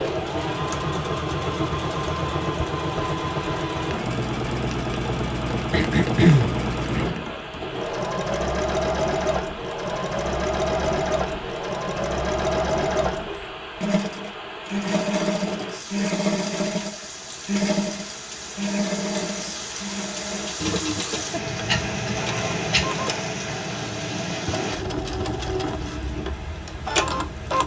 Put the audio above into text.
(no speech)